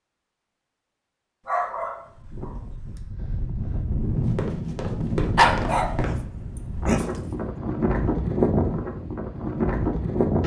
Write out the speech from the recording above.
(no speech)